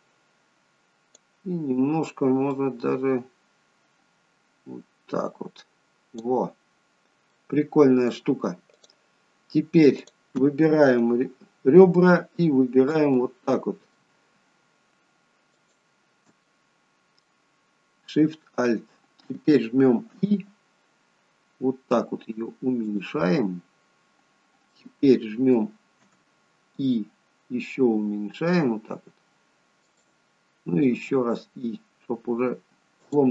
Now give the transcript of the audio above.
И немножко можно даже вот так вот. Во. Прикольная штука. Теперь выбираем ребра и выбираем вот так вот. Shift-Alt. Теперь жмем И. Вот так вот ее уменьшаем. Теперь жмем И. Еще уменьшаем вот так вот. Ну и еще раз И, чтобы уже